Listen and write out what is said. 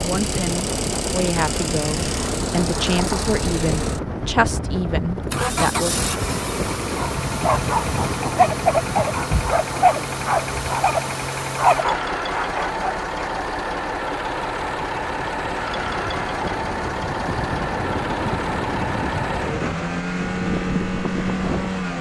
1 pin where you have to go, and the chances were even, just even. That was